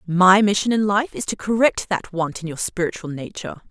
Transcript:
My mission in life is to correct that want in your spiritual nature.